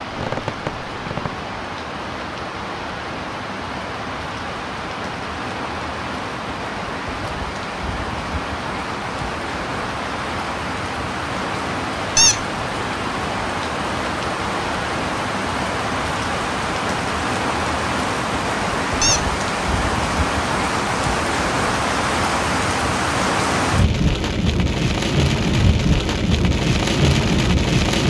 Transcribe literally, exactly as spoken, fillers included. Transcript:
(no speech)